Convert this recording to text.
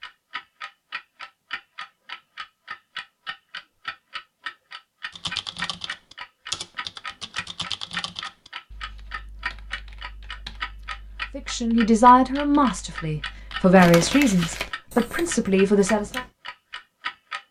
Fiction, he desired her masterfully, for various reasons, but principally for the satisfaction